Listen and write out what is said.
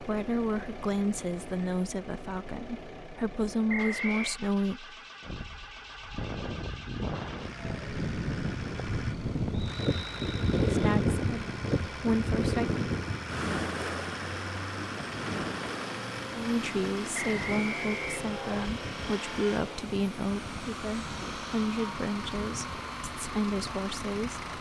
Brighter were her glances than those of a falcon. Her bosom was more snowy. Stag said, "When first I came." Only trees, save one oak cypress, which grew up to be an oak with 100 branches, and his horses,